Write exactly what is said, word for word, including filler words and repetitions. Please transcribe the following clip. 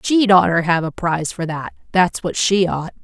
She'd oughter have a prize for that. That's what she ought.